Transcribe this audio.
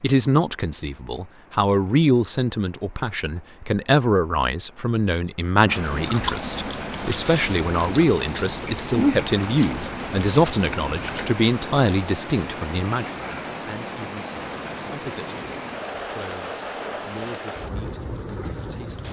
It is not conceivable how a real sentiment or passion can ever arise from a known imaginary interest, especially when our real interest is still kept in view and is often acknowledged to be entirely distinct from the imaginary, and even sometimes opposite to it. Clothes, nauseous meat, and distasteful